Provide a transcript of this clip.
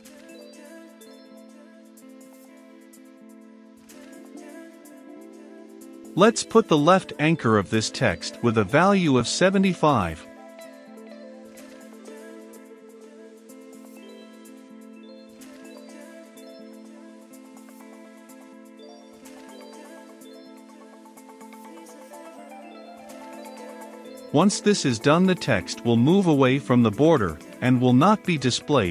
Let's put the left anchor of this text with a value of 75. Once this is done, the text will move away from the border and will not be displayed